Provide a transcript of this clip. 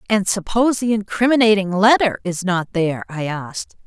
And suppose the incriminating letter is not there, I asked.